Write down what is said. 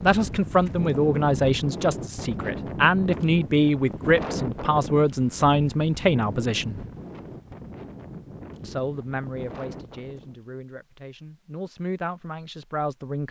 let us confront them with organizations just as secret, and if need be, with grips and passwords and signs, maintain our position. Soul the memory of wasted years into ruined reputation, nor smooth out from anxious brows the wrinkles